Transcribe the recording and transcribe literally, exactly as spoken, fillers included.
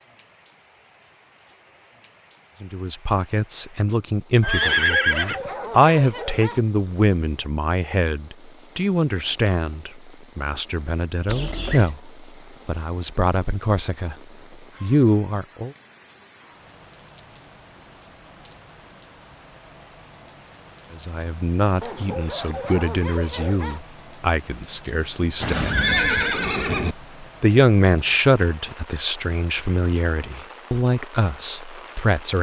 Into his pockets and looking impudently at me. I have taken the whim into my head. Do you understand, Master Benedetto? No, but I was brought up in Corsica. You are old. As I have not eaten so good a dinner as you, I can scarcely stand. The young man shuddered at this strange familiarity. Like us, threats are